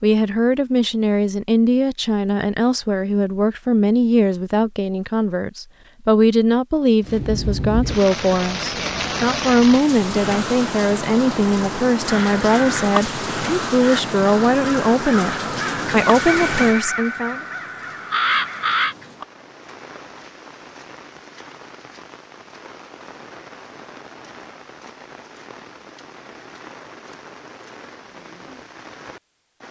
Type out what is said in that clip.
We had heard of missionaries in India, China, and elsewhere who had worked for many years without gaining converts, but we did not believe that this was God's will for us. Not for a moment did I think there was anything in the purse till my brother said, "You foolish girl, why don't you open it?" I opened the purse and found